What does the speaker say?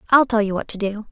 I'll tell you what to do.